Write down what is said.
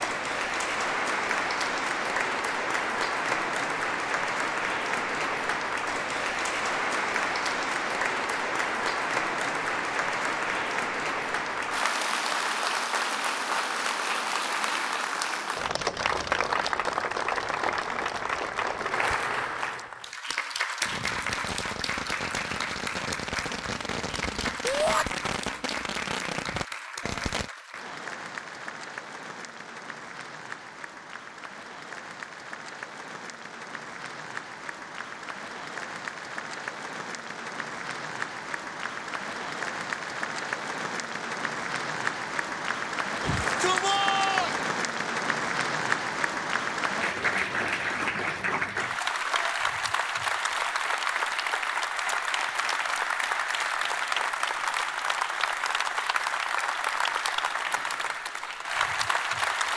(no speech)